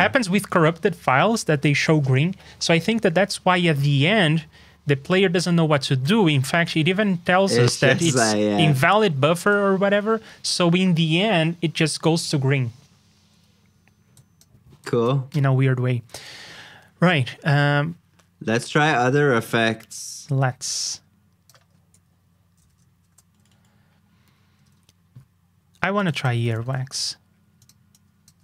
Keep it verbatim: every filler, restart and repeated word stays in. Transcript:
happens with corrupted files that they show green. So I think that that's why at the end, the player doesn't know what to do. In fact, it even tells it's us that it's uh, yeah. invalid buffer or whatever. So in the end, it just goes to green. Cool. In a weird way. Right. Um, Let's try other effects. Let's. I want to try earwax.